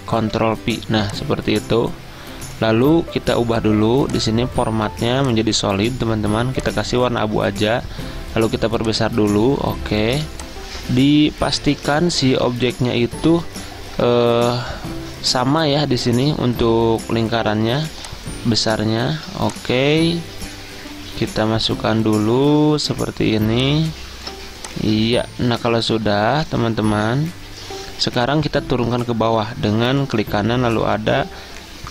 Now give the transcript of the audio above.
Ctrl P. Nah, seperti itu. Lalu kita ubah dulu di sini formatnya menjadi solid, teman-teman. Kita kasih warna abu aja. Lalu kita perbesar dulu. Oke. Dipastikan si objeknya itu sama ya di sini untuk lingkarannya, besarnya. Oke. Kita masukkan dulu seperti ini. Iya. Nah, kalau sudah, teman-teman, sekarang kita turunkan ke bawah dengan klik kanan, lalu ada